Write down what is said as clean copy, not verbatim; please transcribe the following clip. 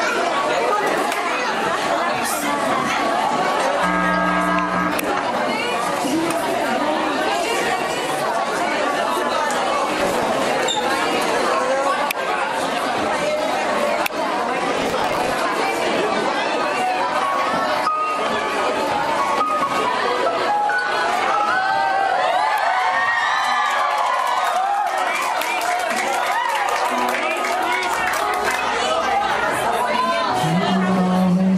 (no speech)